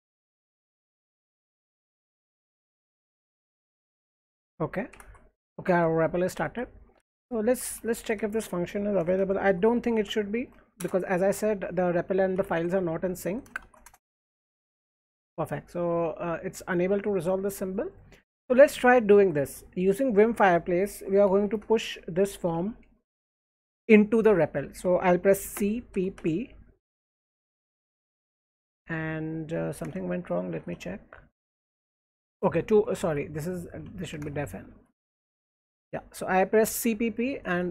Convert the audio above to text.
Okay, our REPL is started. So let's check if this function is available. I don't think it should be, because as I said, the REPL and the files are not in sync. Perfect. So it's unable to resolve the symbol. So let's try doing this using Vim Fireplace. We are going to push this form into the REPL. So I'll press CPP, and something went wrong. Let me check. Okay, sorry, this should be defen. Yeah, so I press CPP and